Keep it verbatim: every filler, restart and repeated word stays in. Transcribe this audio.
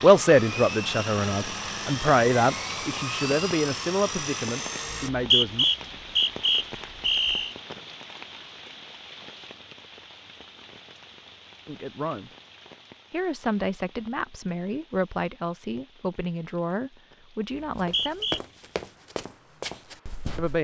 Well said, interrupted Chateau Renard, and pray that, if you should ever be in a similar predicament, you may do as much... at Rome. Here are some dissected maps, Mary, replied Elsie, opening a drawer. Would you not like them? Never been